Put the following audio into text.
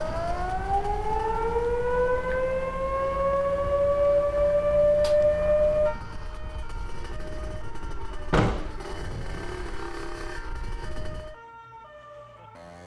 (no speech)